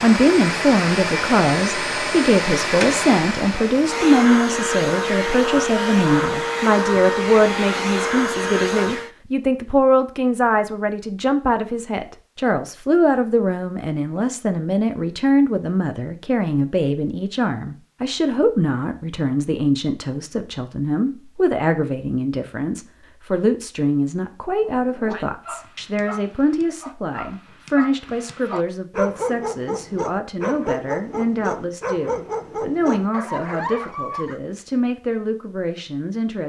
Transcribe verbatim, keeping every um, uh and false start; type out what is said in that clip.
On being informed of the cause, he gave his full assent and produced the money necessary for the purchase of the mangle. My dear, at the word of making his peace as good as new, you'd think the poor old king's eyes were ready to jump out of his head. Charles flew out of the room, and in less than a minute returned with the mother, carrying a babe in each arm. "I should hope not," returns the ancient toast of Cheltenham, with aggravating indifference, for lute-string is not quite out of her thoughts. There is a plenteous supply, furnished by scribblers of both sexes, who ought to know better, and doubtless do, but knowing also how difficult it is to make their lucubrations interesting